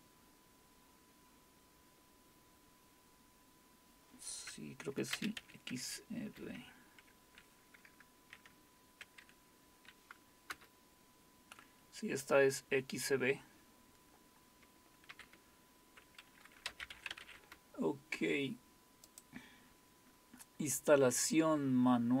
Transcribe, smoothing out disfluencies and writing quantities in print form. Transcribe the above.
Sí, creo que sí. XR. Sí, esta es XCB. Ok. Instalación manual.